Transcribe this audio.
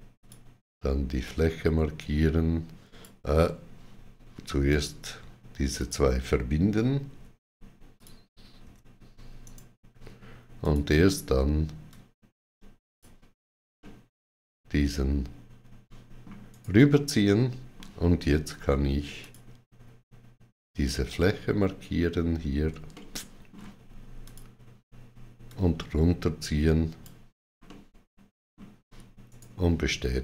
Dann die Fläche markieren. Zuerst diese zwei verbinden. Und erst dann diesen rüberziehen. Und jetzt kann ich diese Fläche markieren hier und runterziehen und bestätigen.